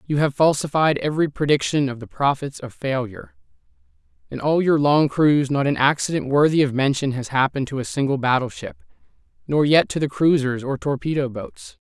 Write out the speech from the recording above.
You have falsified every prediction of the prophets of failure. In all your long cruise, not an accident worthy of mention has happened to a single battleship, nor yet to the cruisers or torpedo boats.